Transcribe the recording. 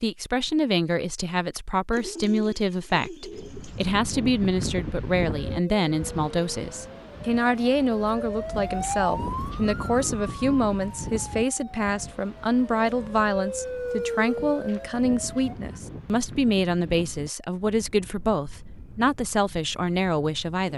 The expression of anger is to have its proper stimulative effect. It has to be administered but rarely, and then in small doses. Thénardier no longer looked like himself. In the course of a few moments, his face had passed from unbridled violence to tranquil and cunning sweetness. It must be made on the basis of what is good for both, not the selfish or narrow wish of either.